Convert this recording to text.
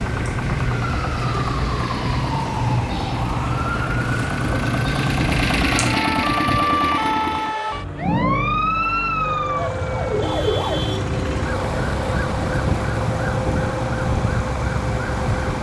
(no speech)